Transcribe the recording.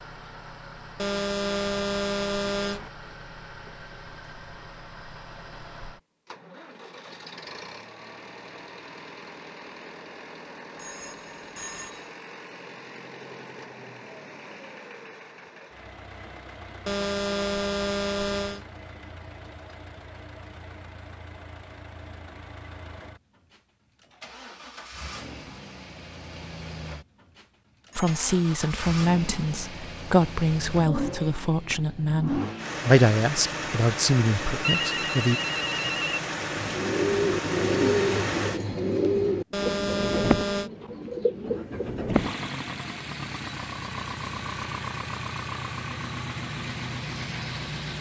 From seas and from mountains, God brings wealth to the fortunate man. Might I ask, without seeming impertinent, whether you...